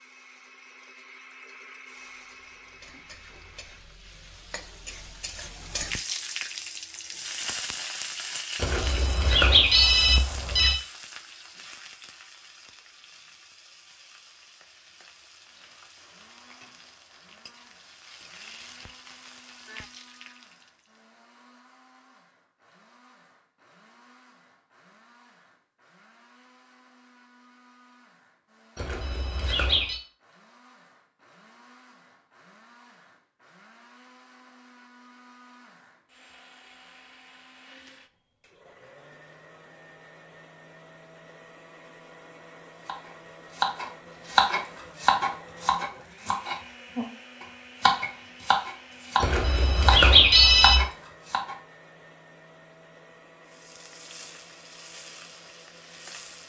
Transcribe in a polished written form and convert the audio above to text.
(no speech)